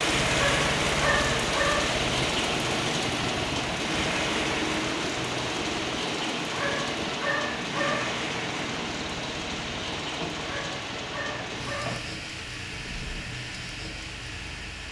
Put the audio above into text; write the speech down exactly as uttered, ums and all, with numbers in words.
(no speech)